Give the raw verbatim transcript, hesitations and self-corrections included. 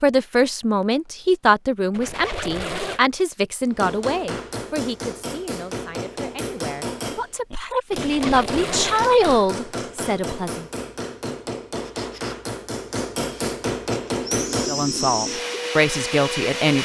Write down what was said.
For the first moment, he thought the room was empty, and his vixen got away, for he could see no sign of her anywhere. "What a perfectly lovely child," said a pleasant. Still unsolved. Grace is guilty at any